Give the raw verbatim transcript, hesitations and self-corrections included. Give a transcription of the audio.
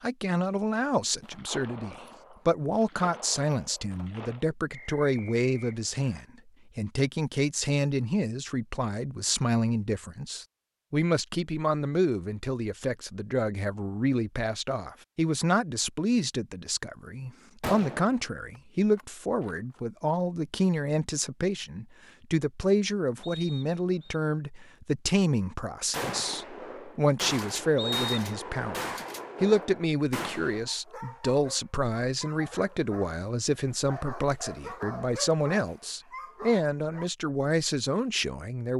"I cannot allow such absurdity." But Walcott silenced him with a deprecatory wave of his hand, and taking Kate's hand in his, replied with smiling indifference, "We must keep him on the move until the effects of the drug have really passed off." He was not displeased at the discovery. On the contrary, he looked forward with all the keener anticipation to the pleasure of what he mentally termed the taming process, once she was fairly within his power. He looked at me with a curious, dull surprise and reflected a while as if in some perplexity, heard by someone else, and on Mister Weiss's own showing there